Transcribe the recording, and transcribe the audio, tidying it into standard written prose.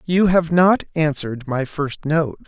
You have not answered my first note.